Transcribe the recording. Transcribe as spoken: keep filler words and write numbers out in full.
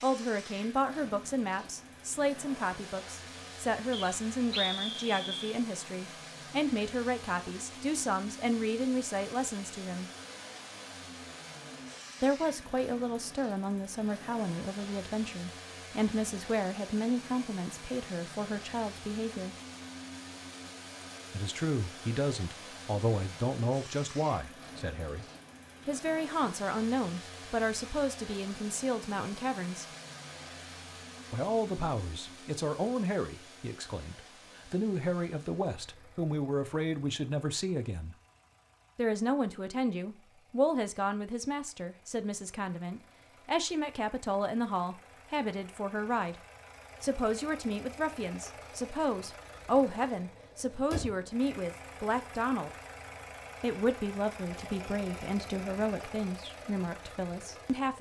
Old Hurricane bought her books and maps, slates and copybooks, set her lessons in grammar, geography, and history, and made her write copies, do sums, and read and recite lessons to him. There was quite a little stir among the summer colony over the adventure, and Missus Ware had many compliments paid her for her child's behavior. "It is true, he doesn't, although I don't know just why," said Harry. "His very haunts are unknown, but are supposed to be in concealed mountain caverns." "By all the powers, it's our own Harry," he exclaimed. "The new Harry of the West, whom we were afraid we should never see again." "There is no one to attend you. Wool has gone with his master," said Missus Condiment, as she met Capitola in the hall, habited for her ride. "Suppose you were to meet with ruffians. Suppose, oh heaven, suppose you were to meet with Black Donald." "It would be lovely to be brave and do heroic things," remarked Phyllis. And half